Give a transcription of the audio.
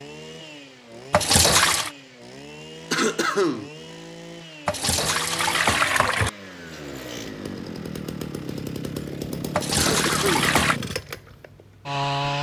(no speech)